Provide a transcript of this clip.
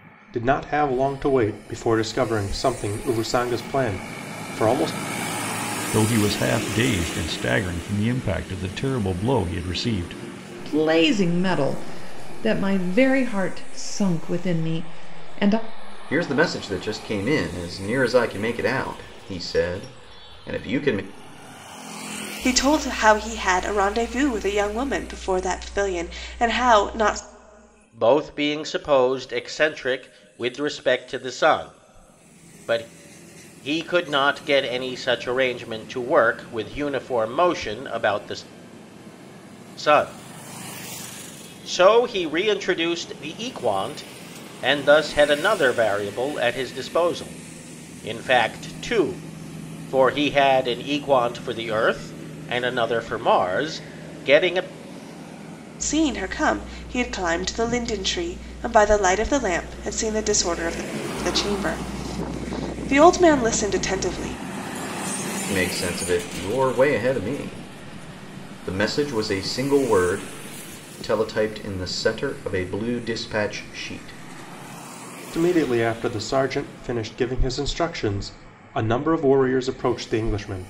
did not have long to wait before discovering something Ulisanga's plan, for almost... Though he was half dazed and staggering from the impact of the terrible blow he had received. Blazing metal, that my very heart sunk within me, and I... Here's the message that just came in, as near as I can make it out, he said. And if you can... He told how he had a rendezvous with a young woman before that pavilion, and how not... Both being supposed eccentric with respect to the sun. But he could not get any such arrangement to work with uniform motion about the sun. So he reintroduced the equant, and thus had another variable at his disposal. In fact, two, for he had an equant for the Earth, and another for Mars, getting a... Seeing her come, he had climbed to the linden tree, and by the light of the lamp had seen the disorder of the chamber. The old man listened attentively. Make sense of it. You're way ahead of me. The message was a single word, teletyped in the center of a blue dispatch sheet. Immediately after the sergeant finished giving his instructions, a number of warriors approached the Englishman.